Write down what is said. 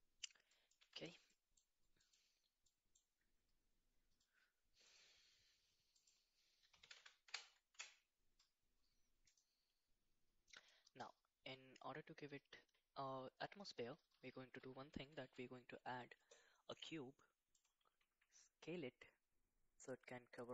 Ok. Now, in order to give it atmosphere, we're going to do one thing, that we're going to add a cube, scale it so it can cover